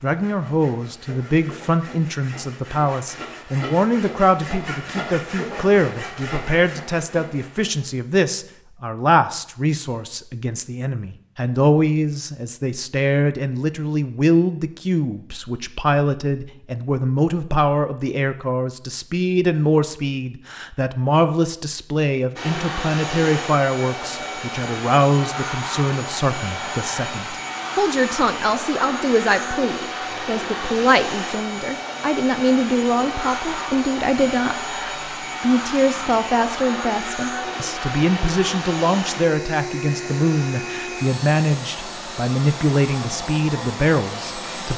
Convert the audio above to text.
dragging her hose to the big front entrance of the palace and warning the crowd of people to keep their feet clear of it, be prepared to test out the efficiency of this, our last resource against the enemy. And always, as they stared and literally willed the cubes which piloted and were the motive power of the air cars to speed and more speed, that marvelous display of interplanetary fireworks which had aroused the concern of Sarpent II. Hold your tongue, Elsie. I'll do as I please, was the polite rejoinder. I did not mean to do wrong, Papa. Indeed, I did not. And the tears fell faster and faster. To be in position to launch their attack against the moon, he had managed, by manipulating the speed of the barrels, to